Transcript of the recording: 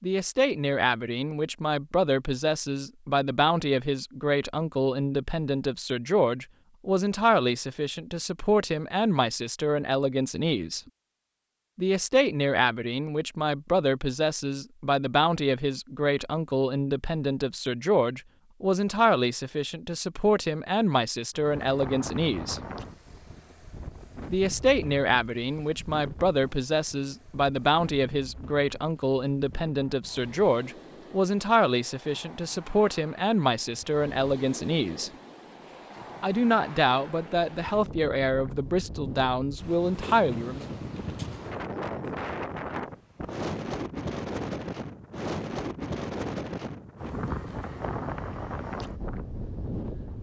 The estate near Aberdeen, which my brother possesses by the bounty of his great uncle independent of Sir George, was entirely sufficient to support him and my sister in elegance and ease. The estate near Aberdeen, which my brother possesses by the bounty of his great uncle independent of Sir George, was entirely sufficient to support him and my sister in elegance and ease. The estate near Aberdeen, which my brother possesses by the bounty of his great uncle independent of Sir George, was entirely sufficient to support him and my sister in elegance and ease. I do not doubt but that the healthier air of the Bristol Downs will entirely